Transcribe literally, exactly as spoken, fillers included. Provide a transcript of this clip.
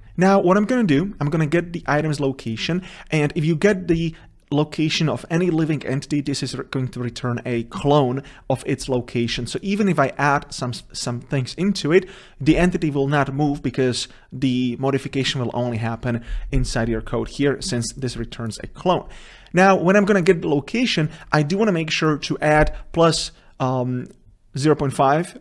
Now, what I'm going to do, I'm going to get the item's location, and if you get the location of any living entity, this is going to return a clone of its location. So even if I add some some things into it, the entity will not move because the modification will only happen inside your code here, since this returns a clone. Now, when I'm going to get the location, I do want to make sure to add plus um, zero point five